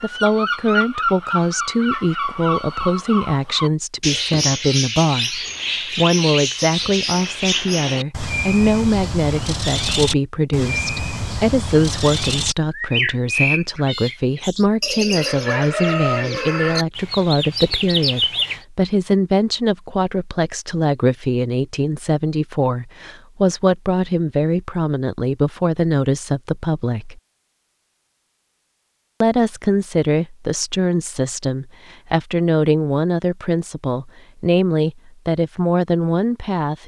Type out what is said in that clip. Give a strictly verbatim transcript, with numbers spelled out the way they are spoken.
The flow of current will cause two equal opposing actions to be set up in the bar. One will exactly offset the other, and no magnetic effect will be produced. Edison's work in stock printers and telegraphy had marked him as a rising man in the electrical art of the period, but his invention of quadruplex telegraphy in eighteen seventy-four was what brought him very prominently before the notice of the public. Let us consider the Stern system, after noting one other principle, namely, that if more than one path